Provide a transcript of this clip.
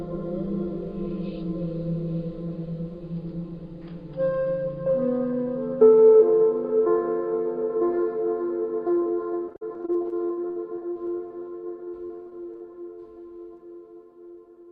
(no speech)